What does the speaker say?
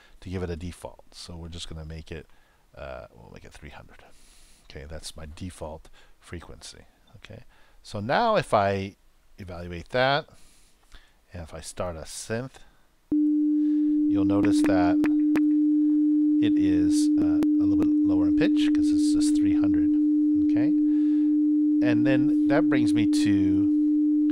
to give it a default. So we're just going to make it, we'll make it 300. Okay, that's my default frequency. Okay, so now if I evaluate that, and if I start a synth, you'll notice that it is a little bit lower in pitch because it's just 300. Okay, and then that brings me to